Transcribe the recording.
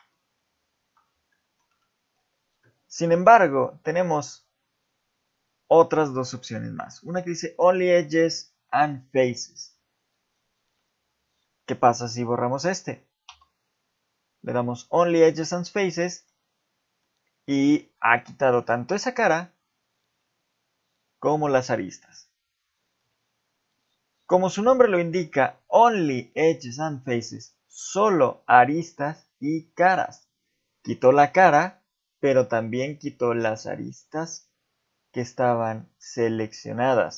Sin embargo, tenemos otras dos opciones más. Una que dice Only Edges and Faces. ¿Qué pasa si borramos este? Le damos Only Edges and Faces y ha quitado tanto esa cara como las aristas. Como su nombre lo indica, Only Edges and Faces, solo aristas y caras. Quitó la cara, pero también quitó las aristas que estaban seleccionadas.